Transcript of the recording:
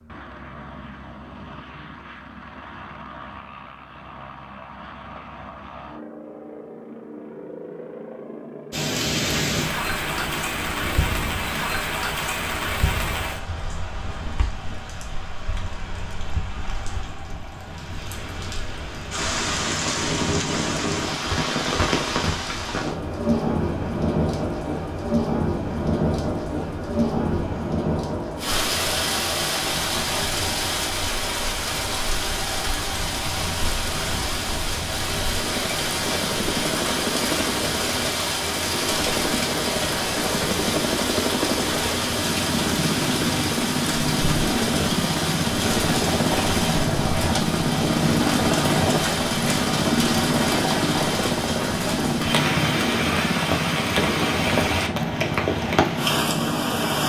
(no speech)